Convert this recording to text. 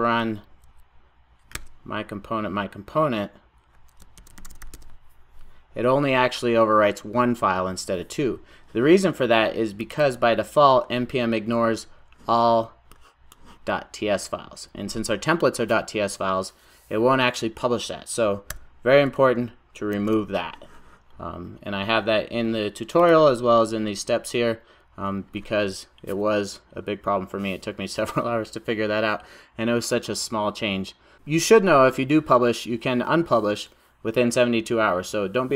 run my component, it only actually overwrites one file instead of two. The reason for that is because by default npm ignores all .ts files, and since our templates are .ts files, it won't actually publish that. So very important to remove that. And I have that in the tutorial as well as in these steps here, because it was a big problem for me. It took me several hours to figure that out, and it was such a small change. You should know if you do publish, you can unpublish within 72 hours, so don't be